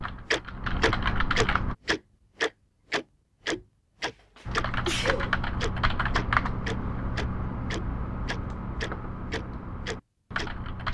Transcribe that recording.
(no speech)